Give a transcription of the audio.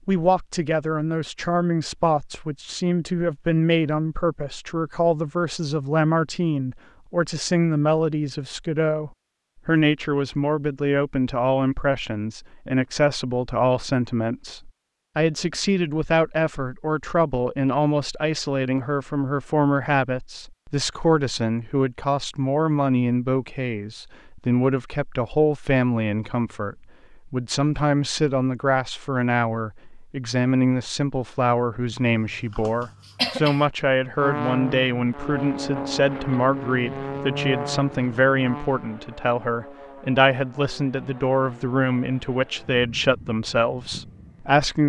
We walked together in those charming spots which seemed to have been made on purpose to recall the verses of Lamartine or to sing the melodies of Scudo. Her nature was morbidly open to all impressions, inaccessible to all sentiments. I had succeeded without effort or trouble in almost isolating her from her former habits, this courtesan who had cost more money in bouquets than would have kept a whole family in comfort, would sometimes sit on the grass for an hour, examining the simple flower whose name she bore. So much I had heard one day when Prudence had said to Marguerite that she had something very important to tell her, and I had listened at the door of the room into which they had shut themselves, asking